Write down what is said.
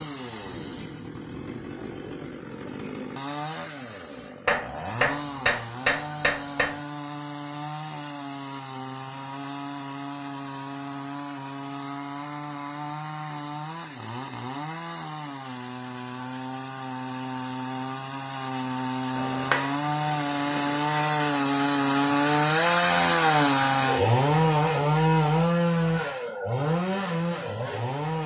(no speech)